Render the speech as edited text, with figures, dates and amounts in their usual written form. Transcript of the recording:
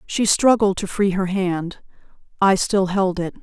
She struggled to free her hand. I still held it.